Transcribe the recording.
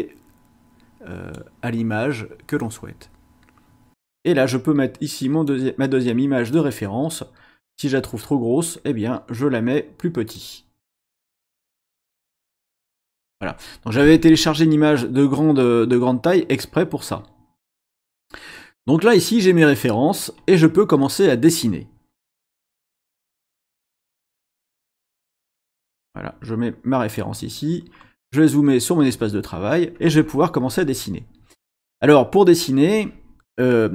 à l'image que l'on souhaite. Et là, je peux mettre ici ma deuxième image de référence. Si je la trouve trop grosse, eh bien, je la mets plus petit. Voilà. Donc j'avais téléchargé une image de grande taille exprès pour ça. Donc là, ici, j'ai mes références et je peux commencer à dessiner. Voilà, je mets ma référence ici. Je vais zoomer sur mon espace de travail et je vais pouvoir commencer à dessiner. Alors, pour dessiner,